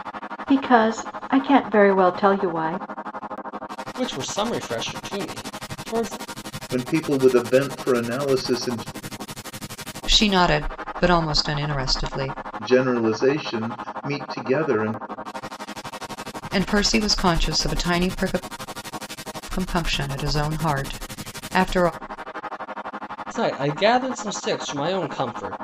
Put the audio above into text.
Because I can't very well tell you why. Which were some refresher to me. For example, when people with a bent for analysis and... She nodded, but almost uninterestedly. Generalization meet together and Percy was conscious of a tiny prick of compunction at his own heart. After all, I gathered some sticks for my own comfort.